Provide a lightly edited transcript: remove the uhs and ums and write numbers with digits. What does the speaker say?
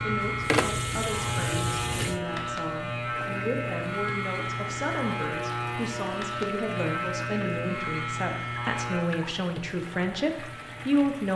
the notes of other birds in that song, and with them were notes of southern birds whose songs Kitty had learned while spending the winter in the south. That's no way of showing true friendship. You know